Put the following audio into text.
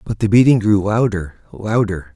But the beating grew louder, louder.